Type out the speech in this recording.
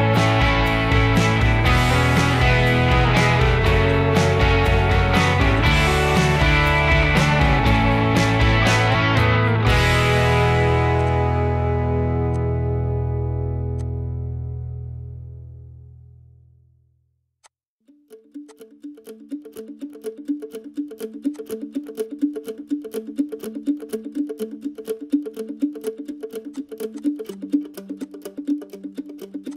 (no speech)